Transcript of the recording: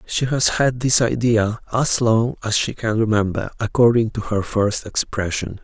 She has had this idea as long as she can remember, according to her first expression.